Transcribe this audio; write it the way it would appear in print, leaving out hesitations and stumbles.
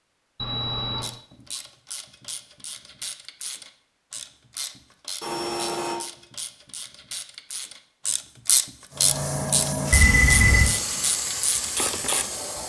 (no speech)